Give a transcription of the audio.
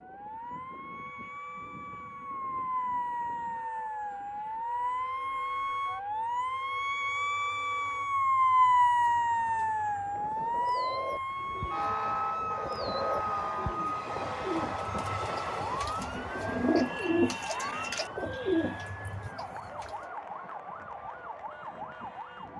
(no speech)